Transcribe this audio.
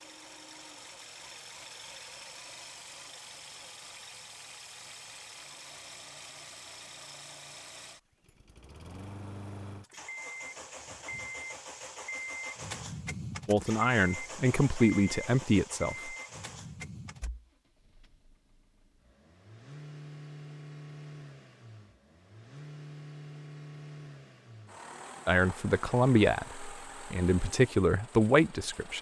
Molten iron, and completely to empty itself. Iron for the Columbiad, and in particular, the white description.